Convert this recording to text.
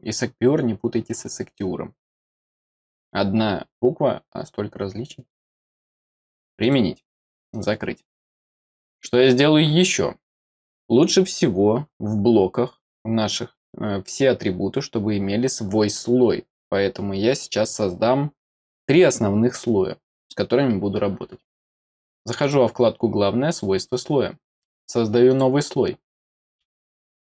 Исакпиор не путайте с эсактиуром. Одна буква, а столько различий. Применить. Закрыть. Что я сделаю еще? Лучше всего в блоках наших все атрибуты, чтобы имели свой слой. Поэтому я сейчас создам 3 основных слоя, с которыми буду работать. Захожу во вкладку «Главное свойство слоя». Создаю новый слой.